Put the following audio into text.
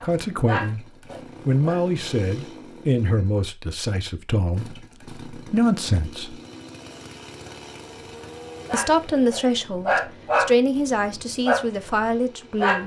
Consequently, when Molly said, in her most decisive tone, "Nonsense," he stopped on the threshold, straining his eyes to see through the firelit gloom.